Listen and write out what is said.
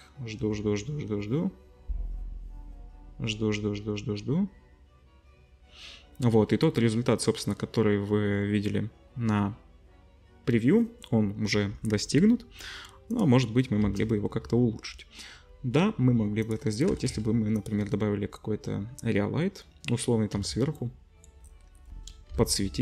Жду. Вот, и тот результат, собственно, который вы видели на превью, он уже достигнут. Но, может быть, мы могли бы его как-то улучшить. Да, мы могли бы это сделать, если бы мы, например, добавили какой-то Realight, условный там сверху, подсветить.